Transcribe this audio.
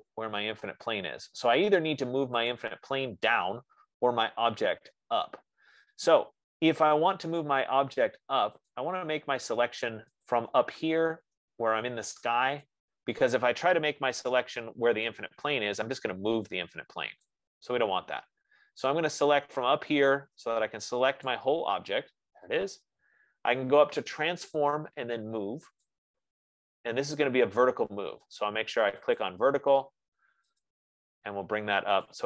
where my infinite plane is. So I either need to move my infinite plane down or my object up. So if I want to move my object up, I want to make my selection from up here where I'm in the sky, because if I try to make my selection where the infinite plane is, I'm just going to move the infinite plane. So we don't want that. So I'm going to select from up here so that I can select my whole object. There it is. I can go up to transform and then move. And this is going to be a vertical move. So I'll make sure I click on vertical and we'll bring that up. So